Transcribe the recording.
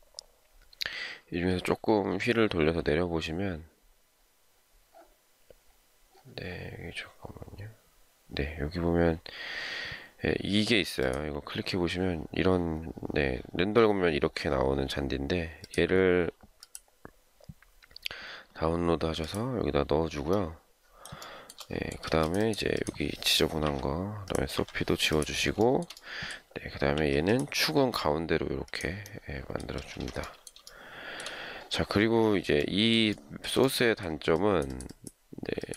이 중에서 조금 휠을 돌려서 내려보시면, 네, 여기 잠깐만요. 네, 여기 보면 이게 있어요. 이거 클릭해 보시면 이런, 네, 렌더 보면 이렇게 나오는 잔디인데, 얘를 다운로드 하셔서 여기다 넣어주고요. 네, 그 다음에 이제 여기 지저분한 거, 그 다음에 소피도 지워주시고, 네, 그 다음에 얘는 축은 가운데로 이렇게 만들어 줍니다. 자, 그리고 이제 이 소스의 단점은, 네,